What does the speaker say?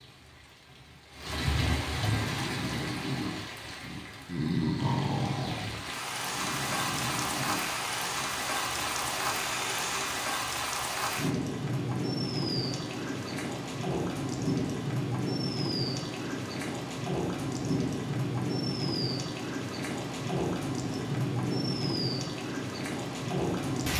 (no speech)